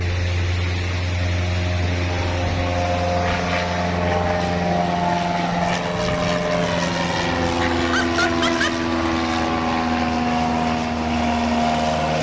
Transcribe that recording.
(no speech)